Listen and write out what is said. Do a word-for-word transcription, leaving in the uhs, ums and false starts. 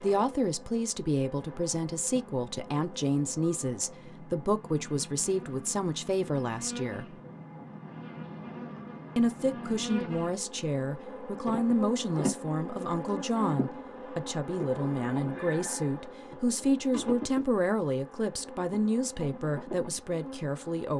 The author is pleased to be able to present a sequel to Aunt Jane's Nieces, the book which was received with so much favor last year. In a thick-cushioned Morris chair reclined the motionless form of Uncle John, a chubby little man in a gray suit, whose features were temporarily eclipsed by the newspaper that was spread carefully over